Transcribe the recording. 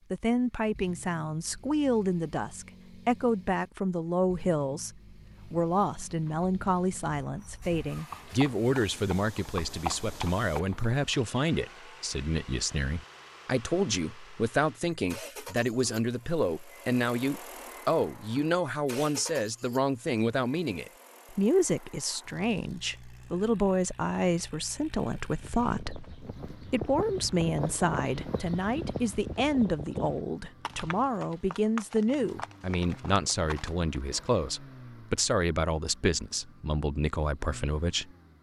The thin piping sound squealed in the dusk, echoed back from the low hills. We're lost in melancholy silence, fading. "Give orders for the marketplace to be swept tomorrow, and perhaps you'll find it," said Mitya, sneering. "I told you, without thinking, that it was under the pillow, and now you... Oh, you know how one says the wrong thing without meaning it." Music is strange. The little boy's eyes were scintillant with thought. "It warms me inside. Tonight is the end of the old. Tomorrow begins the new." "I mean, not sorry to lend you his clothes, but sorry about all this business," mumbled Nikolai Parfenovich.